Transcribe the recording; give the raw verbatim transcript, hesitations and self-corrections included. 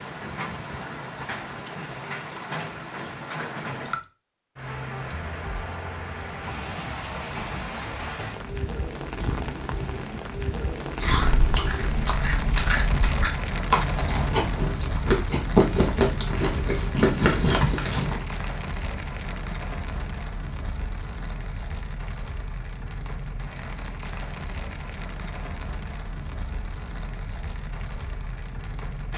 (no speech)